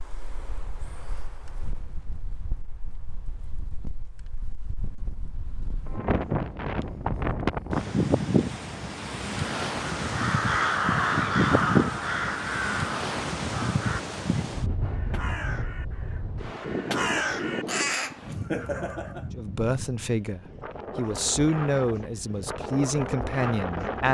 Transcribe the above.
Of birth and figure, he was soon known as the most pleasing companion